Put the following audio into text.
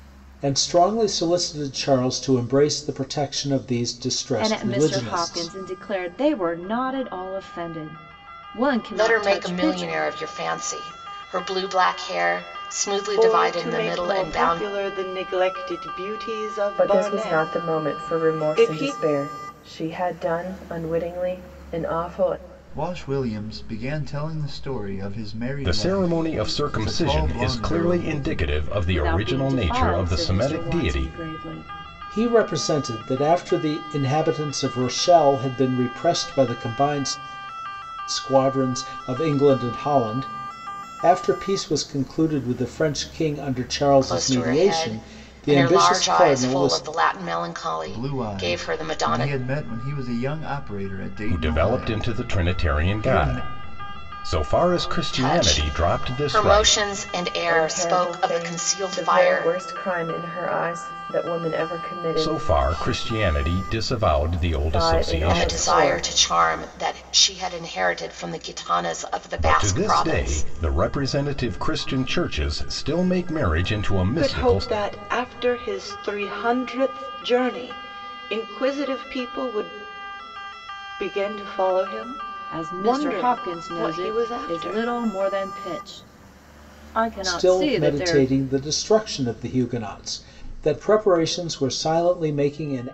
and strongly solicited Charles to embrace the protection of these distressed religionists. And at Mr. Hopkins, and declared they were not at all offended. One cannot let her make a millionaire of your fancy. Her blue-black hair, smoothly divided in the middle and bound. Popular the neglected beauties of but Barnet. This was not the moment for remorse and despair. She had done, unwittingly, an awful... Wash Williams began telling the story of his married life. The ceremony of circumcision is clearly indicative of the original nature of the Semitic deity. He represented that after the inhabitants of Rochelle had been repressed by the combined squadrons of England and Holland, after peace was concluded with the French king under Charles's mediation, the ambitious cardinal was full of the Latin melancholy, gave her the Madonna he had met when he was a young operator at Dayton, who developed into the Trinitarian God. So far as Christianity dropped this right, her motions and air spoke of the concealed fire. The worst crime in her eyes that woman ever committed. So far, Christianity disavowed the old association. And the desire to charm that she had inherited from the gitanas of the Basque province. But to this day, the representative Christian churches still make marriage into a mystical... Could hope that after his 300th journey, inquisitive people would begin to follow him. As Mr. Hopkins knows it, is little more than pitch. I cannot still see meditating the destruction of the Huguenots, that preparations were silently making in